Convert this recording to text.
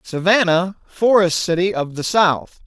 Savannah, Forest City of the South.